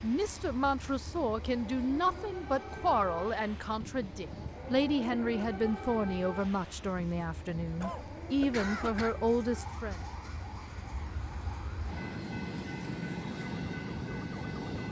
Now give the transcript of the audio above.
Mr. Montresor can do nothing but quarrel and contradict. Lady Henry had been thorny over much during the afternoon, even for her oldest friend.